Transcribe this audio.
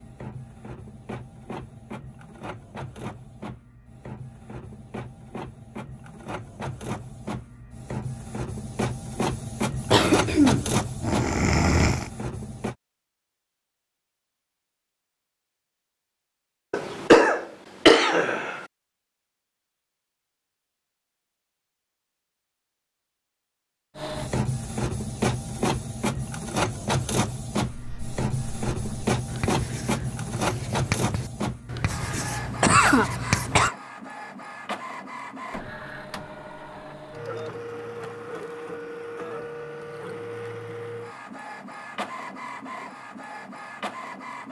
(no speech)